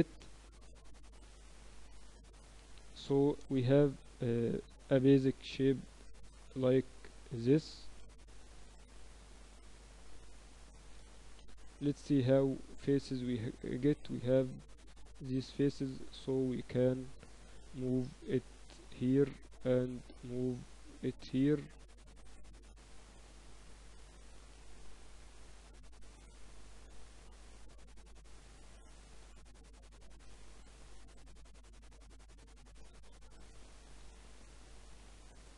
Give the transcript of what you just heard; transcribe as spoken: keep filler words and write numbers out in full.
So we have uh, a basic shape like this. Let's see how faces we get. We have these faces, so we can move it here and move it here.